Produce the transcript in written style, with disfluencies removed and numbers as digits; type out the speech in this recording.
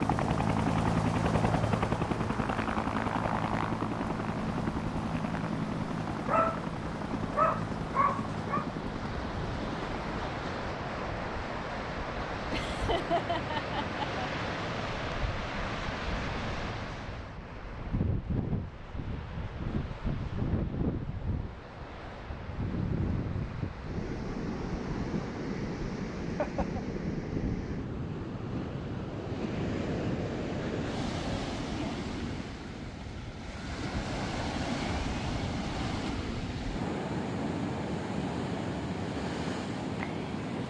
(no speech)